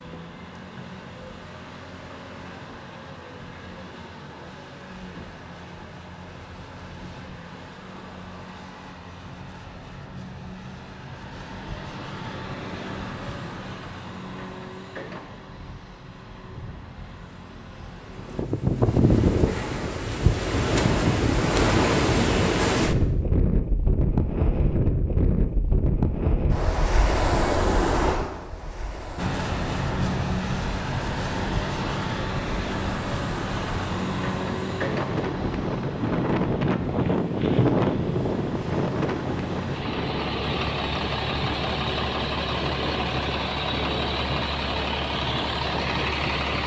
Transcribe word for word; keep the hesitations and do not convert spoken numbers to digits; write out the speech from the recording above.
(no speech)